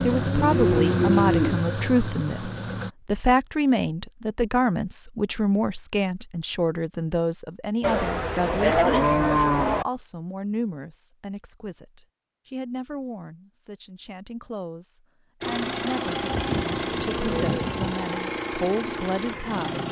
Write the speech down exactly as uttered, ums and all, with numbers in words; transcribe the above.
There was probably a modicum of truth in this. The fact remained that the garments, which were more scant and shorter than those of any other feathery person, were also more numerous and exquisite. She had never worn such enchanting clothes, and never had seemed to possess so many cold-blooded ties